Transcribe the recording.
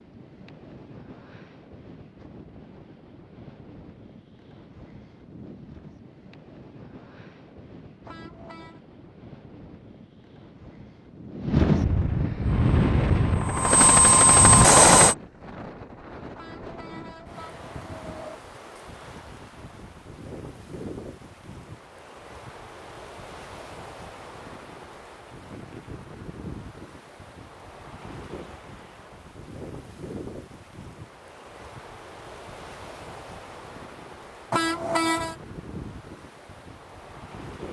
(no speech)